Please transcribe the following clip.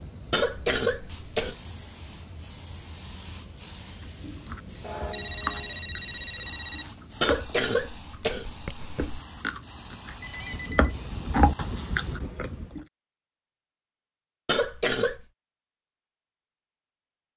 (no speech)